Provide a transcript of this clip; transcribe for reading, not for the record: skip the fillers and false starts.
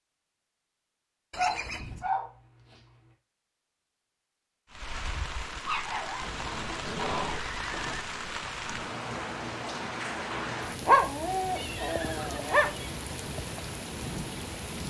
(no speech)